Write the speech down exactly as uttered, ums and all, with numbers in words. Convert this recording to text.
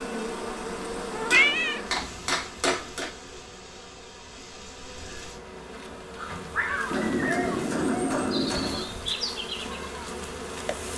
(no speech)